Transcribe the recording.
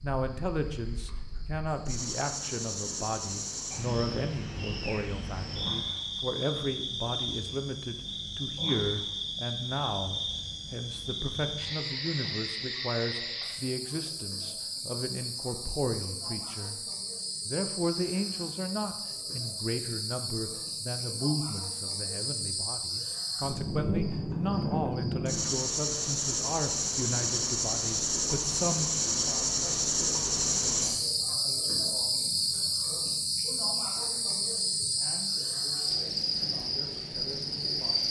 Now intelligence cannot be the action of the body, nor of any corporeal faculty, for every body is limited to here and now. Hence, the perfection of the universe requires the existence of an incorporeal creature. Therefore, the angels are not in greater number than the movements of the heavenly bodies. Consequently, not all intellectual substances are united to bodies, but some